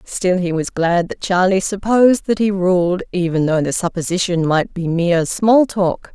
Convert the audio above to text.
Still, he was glad that Charlie supposed that he ruled, even though the supposition might be mere small talk.